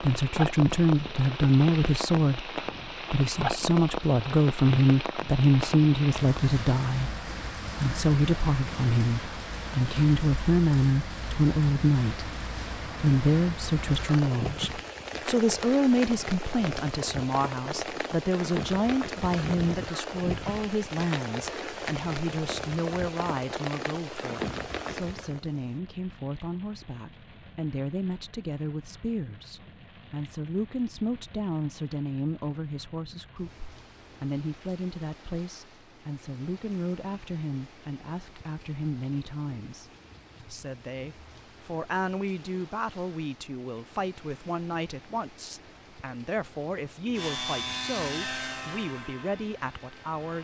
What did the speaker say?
and Sir Tristram turned to have done more with his sword, but he saw so much blood go from him that him seemed he was likely to die, and so he departed from him, and came to a fair manor to an old knight, and there Sir Tristram lodged. So this earl made his complaint unto Sir Marhaus that there was a giant by him that destroyed all his lands, and how he durst nowhere ride nor go forth. So Sir Daname came forth on horseback, and there they met together with spears, and Sir Lucan smote down Sir Daname over his horse's croup, and then he fled into that place, and Sir Lucan rode after him, and asked after him many times. Said they, for an we do battle we two will fight with one knight at once, and therefore if ye will fight so, we will be ready at what hour